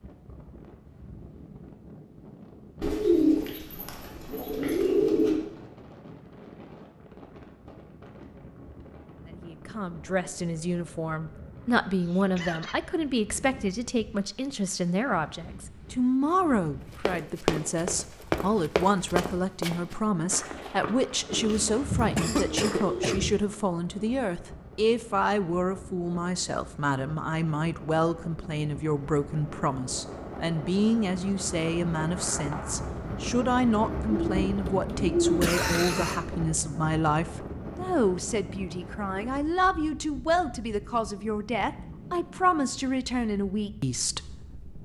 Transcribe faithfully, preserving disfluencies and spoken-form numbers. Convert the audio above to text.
Come dressed in his uniform. Not being one of them, I couldn't be expected to take much interest in their objects. "Tomorrow!" cried the princess, all at once recollecting her promise, at which she was so frightened that she thought she should have fallen to the earth. "If I were a fool myself, madam, I might well complain of your broken promise. And being, as you say, a man of sense, should I not complain of what takes away all the happiness of my life?" "No," said Beauty, crying, "I love you too well to be the cause of your death. I promise to return in a week." East.